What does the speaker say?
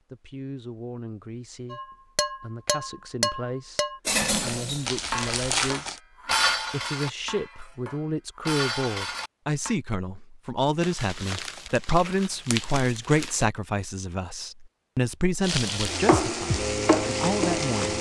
The pews are worn and greasy, and the cassocks in place, and the hymn books on the ledges. It is a ship with all its crew aboard. I see, Colonel, from all that is happening, that Providence requires great sacrifices of us. And as presentiment was justified, all that morning